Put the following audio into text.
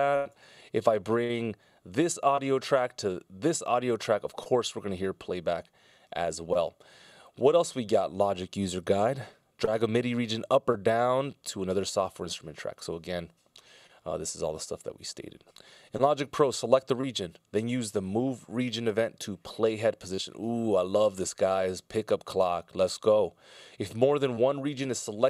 that. If I bring this audio track to this audio track, of course, we're going to hear playback as well. What else we got? Logic user guide. Drag a MIDI region up or down to another software instrument track. So again, this is all the stuff that we stated. In Logic Pro, select the region, then use the Move Region event to playhead position. Ooh, I love this, guys. Pickup clock. Let's go. If more than one region is selected,